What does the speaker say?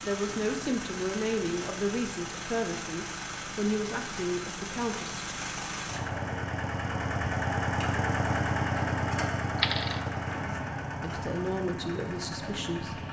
There was no symptom remaining of the recent effervescence when he was acting as the Countess. Of the enormity of his suspicions,